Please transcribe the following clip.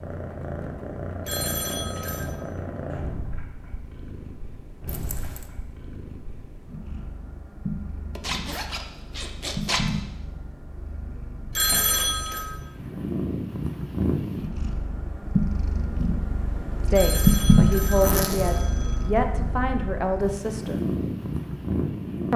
Stay, but he told her he had yet to find her eldest sister.